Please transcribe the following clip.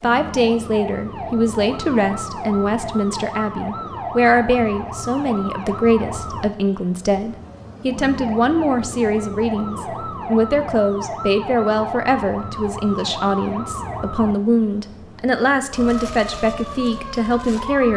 5 days later, he was laid to rest in Westminster Abbey, where are buried so many of the greatest of England's dead. He attempted one more series of readings, and with their close bade farewell forever to his English audience upon the wound, and at last he went to fetch Bécafigue to help him carry her